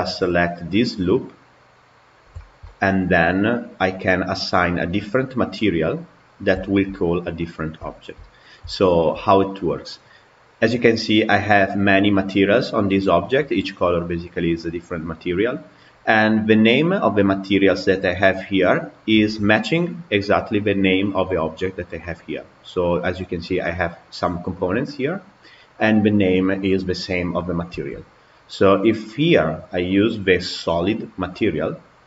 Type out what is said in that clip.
select this loop, and then I can assign a different material that will call a different object. So how it works? As you can see, I have many materials on this object. Each color basically is a different material. And the name of the materials that I have here is matching exactly the name of the object that I have here. So as you can see, I have some components here, and the name is the same of the material. So if here I use the solid material,